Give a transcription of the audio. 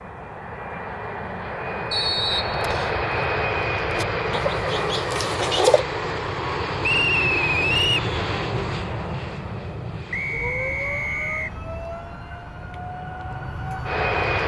(no speech)